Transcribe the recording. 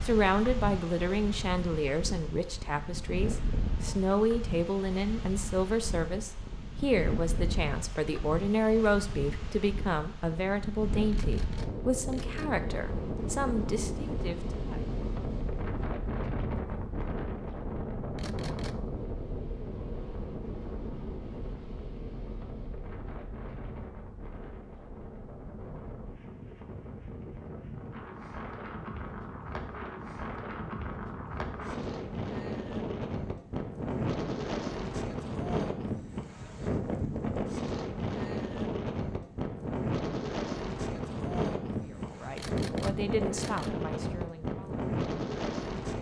Surrounded by glittering chandeliers and rich tapestries, snowy table linen and silver service, here was the chance for the ordinary roast beef to become a veritable dainty, with some character, some distinctive type. But they didn't stop at my sterling.